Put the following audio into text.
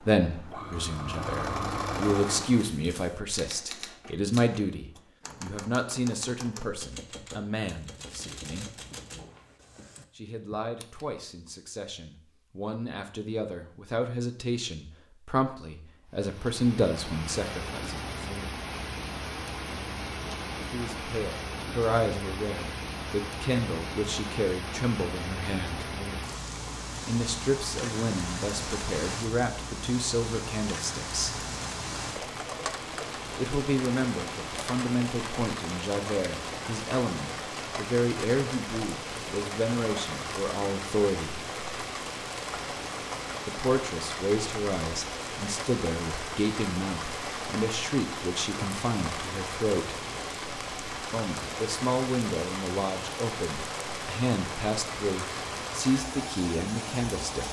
Then, resumed Javert, you will excuse me if I persist. It is my duty. You have not seen a certain person, a man, this evening. She had lied twice in succession, one after the other, without hesitation, promptly, as a person does when sacrificing food. She was pale, her eyes were red, the candle which she carried trembled in her hand. In the strips of linen thus prepared, he wrapped the 2 silver candlesticks. It will be remembered that the fundamental point in Javert, his element, the very air he breathed, was veneration for all authority. The portress raised her eyes and stood there with gaping mouth, and a shriek which she confined to her throat. Only the small window in the lodge opened. A hand passed through, seized the key and the candlestick,